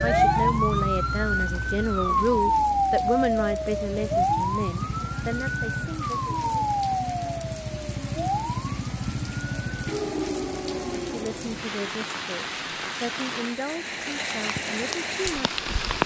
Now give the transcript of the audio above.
I should no more lay it down as a general rule that women write better letters than men, than that they sing better duets. As she listened to their discourse, Sophy indulged herself a little too much